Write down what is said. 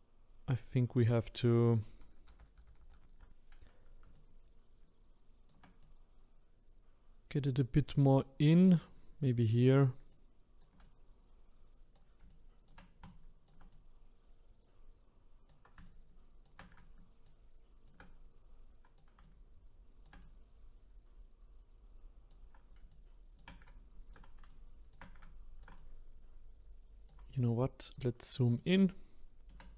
I think we have to get it a bit more in, maybe here. You know what? Let's zoom in.